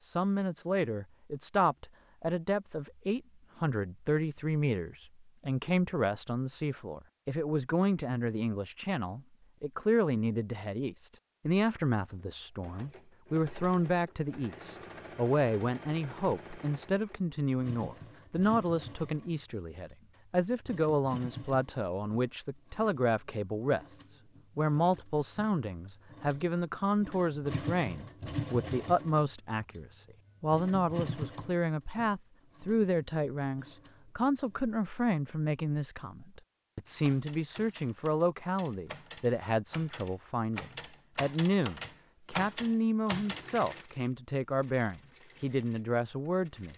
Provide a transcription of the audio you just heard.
Some minutes later, it stopped at a depth of 833 meters and came to rest on the seafloor. If it was going to enter the English Channel, it clearly needed to head east. In the aftermath of this storm, we were thrown back to the east. Away went any hope instead of continuing north. The Nautilus took an easterly heading, as if to go along this plateau on which the telegraph cable rests, where multiple soundings have given the contours of the terrain with the utmost accuracy. While the Nautilus was clearing a path through their tight ranks, Conseil couldn't refrain from making this comment. It seemed to be searching for a locality that it had some trouble finding. At noon, Captain Nemo himself came to take our bearings. He didn't address a word to me,